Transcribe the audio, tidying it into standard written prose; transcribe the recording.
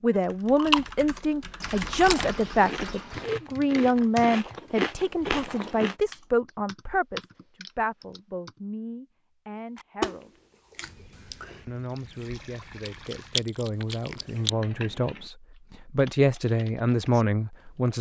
With a woman's instinct I jumped at the fact that the pea green young man had taken passage by this boat on purpose to baffle both me and Harold. An enormous relief yesterday to get steady going without involuntary stops. But yesterday and this morning, once